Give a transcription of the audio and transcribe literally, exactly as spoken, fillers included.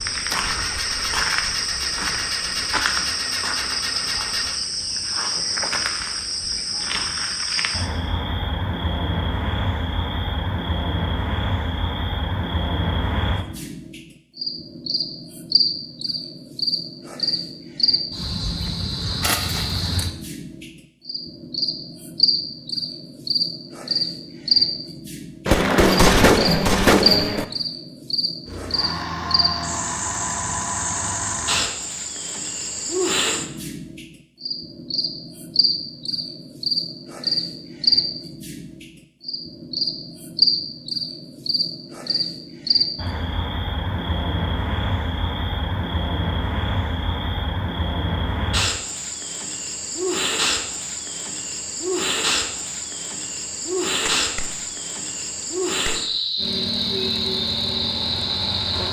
(no speech)